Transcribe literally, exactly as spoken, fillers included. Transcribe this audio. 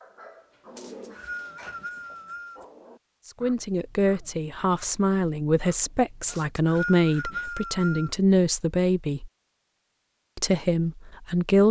Squinting at Gertie, half smiling, with her specs like an old maid, pretending to nurse the baby. To him, and Gil